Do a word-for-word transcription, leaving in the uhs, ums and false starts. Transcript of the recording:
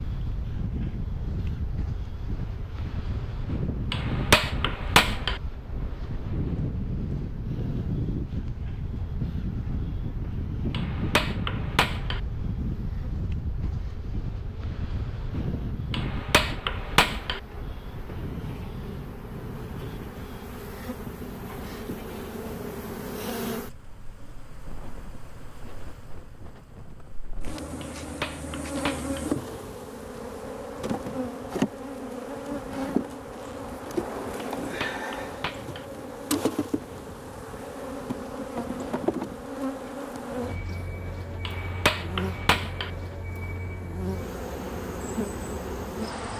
(no speech)